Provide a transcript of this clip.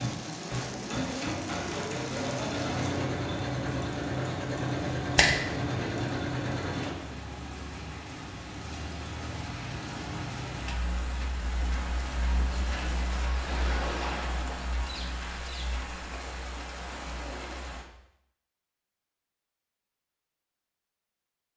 (no speech)